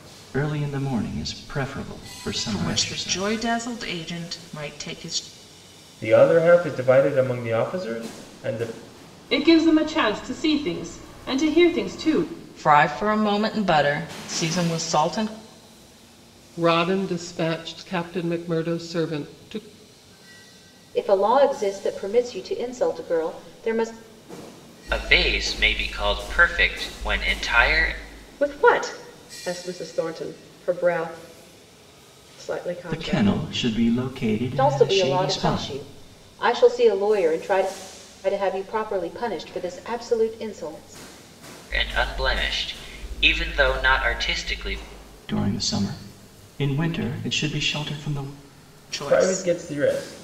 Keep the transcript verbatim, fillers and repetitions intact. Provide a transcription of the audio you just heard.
Early in the morning is preferable for summer From which exercise. The joy-dazzled agent might take his... The other half is divided among the officers, and the... It gives them a chance to see things, and to hear things too. Fry for a moment in butter, season with salt and... Rawdon dispatched Captain McMurdo's servant to... If a law exists that permits you to insult a girl, there must... A vase may be called perfect when entire... With what? Asked Missus Thornton, her brow slightly contracted. The kennel should be located in a also be a law to punish you. I shall see a lawyer and try to, try to have you properly punished for this absolute insolence. And unblemished, even though not artistically. During the summer. In winter, it should be sheltered from the... Choice. Private gets the rest.